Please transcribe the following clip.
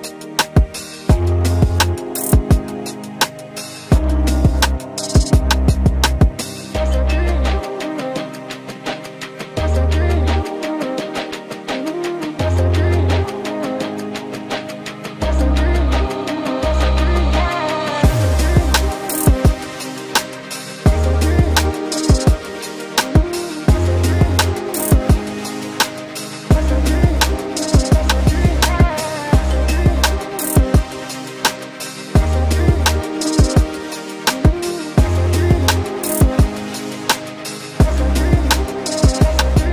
(no speech)